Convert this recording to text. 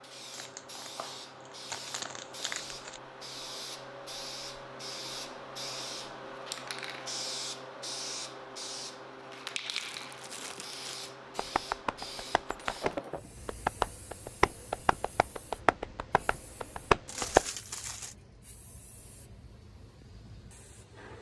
(no speech)